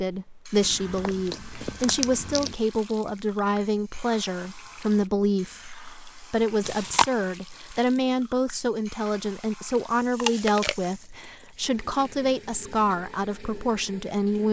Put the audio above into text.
affected, this she believed, and she was still capable of deriving pleasure from the belief. But it was absurd that a man both so intelligent and so honourably dealt with should cultivate a scar out of proportion to any wound.